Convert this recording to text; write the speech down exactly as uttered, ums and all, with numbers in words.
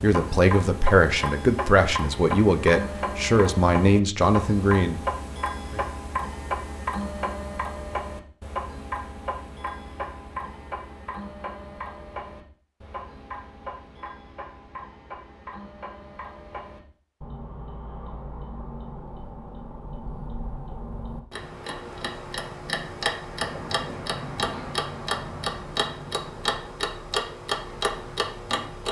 You're the plague of the parish, and a good thrashing is what you will get, sure as my name's Jonathan Green.